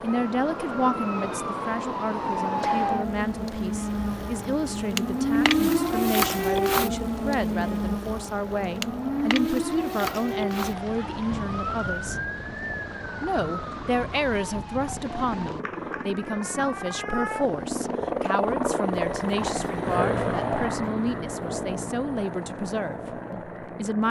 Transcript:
In their delicate walking amidst the fragile articles on a table or mantelpiece is illustrated the tact and discrimination by which we should thread rather than force our way, and in pursuit of our own ends avoid the injuring of others. No, their errors are thrust upon them. They become selfish perforce, cowards from their tenacious regard for that personal neatness which they so labor to preserve. Is it my